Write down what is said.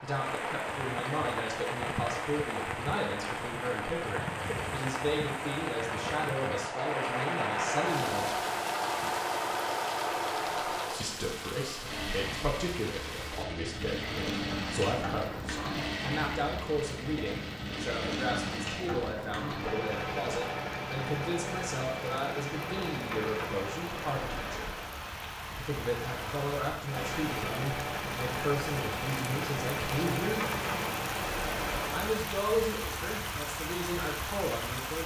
I doubt that non-events, but the possibility of non-events would be very different. It is vague feet as the shadow of a spider's wing on a sunny night. Sister Grace is particularly on this day, so I've heard. I mapped out a course of reading, so I grasped this table I found put away in the closet, and convinced myself that I was beginning to give a promotion to architecture. I think of it that color after my tree design, a person with these niches like you. I was dull as an oyster. That's the reason I called on you for